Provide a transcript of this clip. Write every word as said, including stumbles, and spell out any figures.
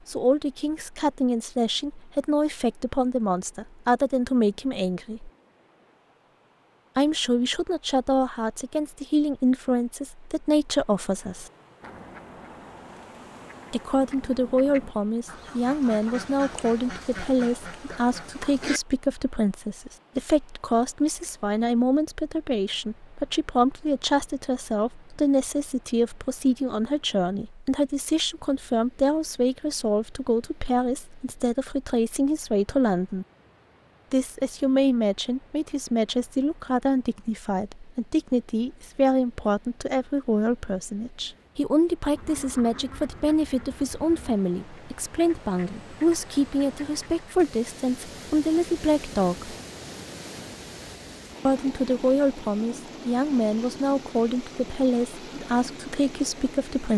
so all the king's cutting and slashing had no effect upon the monster, other than to make him angry. I am sure we should not shut our hearts against the healing influences that nature offers us. According to the royal promise, the young man was now called into the palace and asked to take his pick of the princesses. The fact caused Missus Weiner a moment's perturbation, but she promptly adjusted herself to the necessity of proceeding on her journey, and her decision confirmed Darrow's vague resolve to go to Paris instead of retracing his way to London. This, as you may imagine, made His Majesty look rather undignified, and dignity is very important to every royal personage. He only practices magic for the benefit of his own family, explained Bungle, who was keeping at a respectful distance from the little black dog. According to the royal promise, the young man was now called into the palace and asked to take his pick of the princesses.